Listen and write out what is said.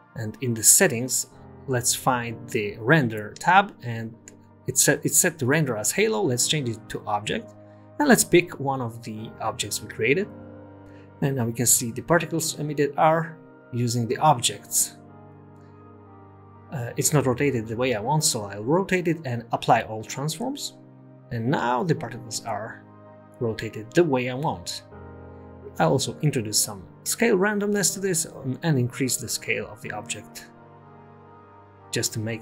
And in the settings, let's find the render tab, and it's set to render as halo. Let's change it to object, and let's pick one of the objects we created. And now we can see the particles emitted are using the objects. It's not rotated the way I want, so I'll rotate it and apply all transforms. And now the particles are rotated the way I want. I'll also introduce some scale randomness to this and increase the scale of the object, just to make